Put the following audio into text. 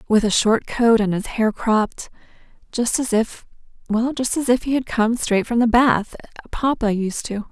with a short coat and his hair cropped, just as if he had come straight from the bath. Papa used to.